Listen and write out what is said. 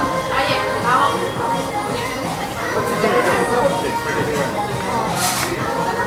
(no speech)